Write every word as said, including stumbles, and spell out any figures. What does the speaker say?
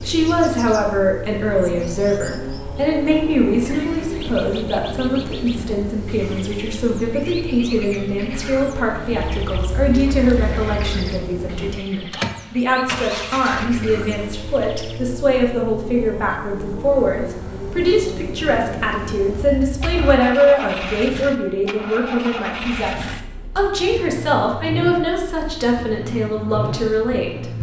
She was, however, an early observer, and it may be reasonably supposed that some of the incidents and feelings which are so vividly painted in the Mansfield Park theatricals are due to her recollections of these entertainments. The outstretched arms, the advanced foot, the sway of the whole figure backwards and forwards, produced picturesque attitudes and displayed whatever of grace or beauty the workwoman might possess. Of Jane herself I know of no such definite tale of love to relate.